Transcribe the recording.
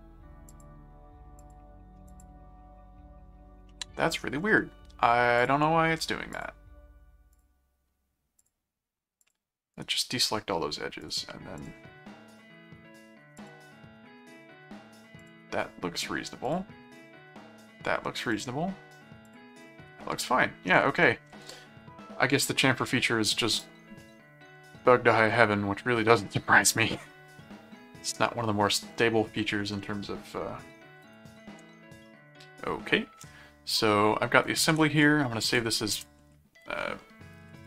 That's really weird. I don't know why it's doing that. Let's just deselect all those edges, and then... That looks reasonable. That looks reasonable. That looks fine. Yeah, okay. I guess the chamfer feature is just bugged to high heaven, which really doesn't surprise me. It's not one of the more stable features in terms of... Okay. So I've got the assembly here. I'm going to save this as